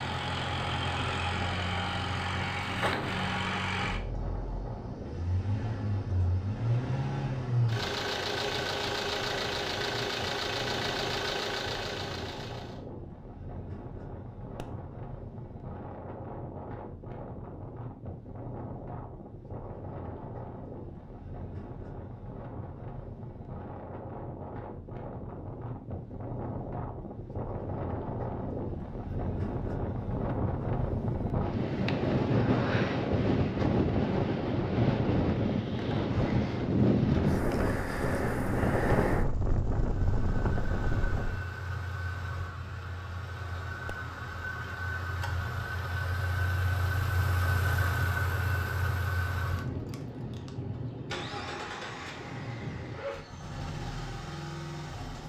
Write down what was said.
(no speech)